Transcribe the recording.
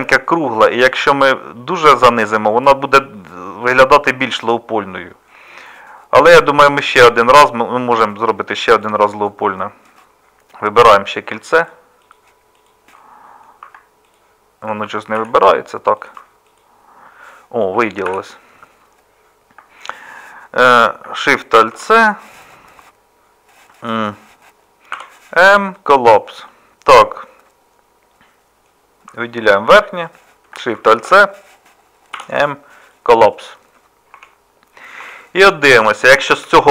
кругла, і якщо ми дуже занизимо, вона буде виглядати більш лоупольною. Але я думаю, ми ще один раз, ми можемо зробити ще один раз лоупольне. Вибираємо ще кільце. Воно щось не вибирається, так. О, виділилось. Shift-Alt-C. M, Collapse. Так. Виділяємо верхнє. Shift-Alt-C. M, Collapse. І от дивимося, якщо з цього